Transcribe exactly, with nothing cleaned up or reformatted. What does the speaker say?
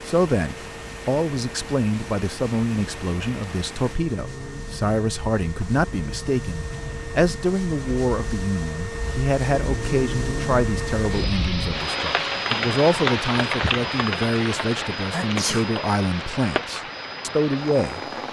So then, all was explained by the submarine explosion of this torpedo. Cyrus Harding could not be mistaken, as during the War of the Union, he had had occasion to try these terrible engines of destruction. It was also the time for collecting the various vegetables from the Turtle Island plants, stowed away